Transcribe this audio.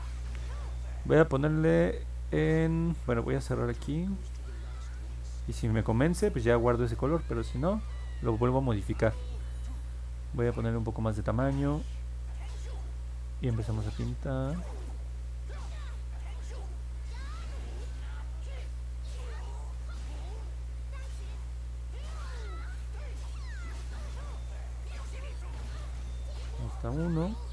Voy a ponerle en... Bueno, voy a cerrar aquí. Y si me convence, pues ya guardo ese color. Pero si no, lo vuelvo a modificar. Voy a ponerle un poco más de tamaño. Y empezamos a pintar. Hasta uno.